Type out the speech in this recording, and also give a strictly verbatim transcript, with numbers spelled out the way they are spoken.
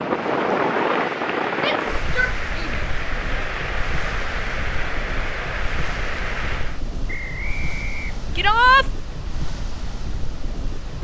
Get off!